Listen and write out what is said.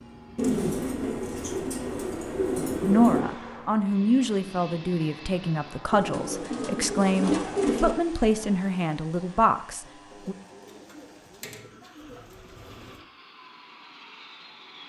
Nora, on whom usually fell the duty of taking up the cudgels, exclaimed. The footman placed in her hand a little box,